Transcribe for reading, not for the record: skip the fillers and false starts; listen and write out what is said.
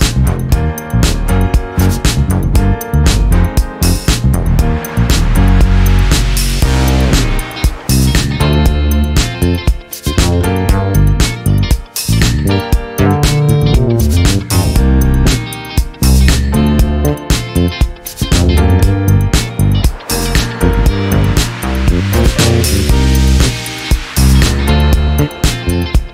(no speech)